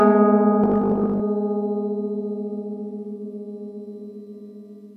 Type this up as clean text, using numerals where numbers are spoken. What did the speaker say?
(no speech)